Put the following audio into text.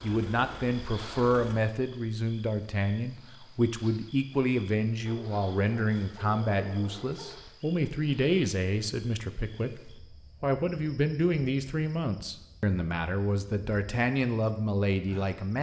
You would not then prefer a method, resumed D'Artagnan, which would equally avenge you while rendering the combat useless? Only 3 days, eh? Said Mr. Pickwick. Why, what have you been doing these 3 months? The matter was that D'Artagnan loved Milady like a man.